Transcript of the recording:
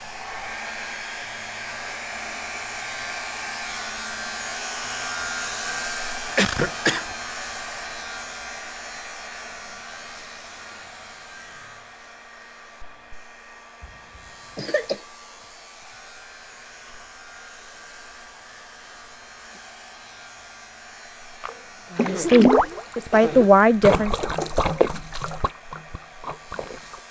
Honestly, despite the wide difference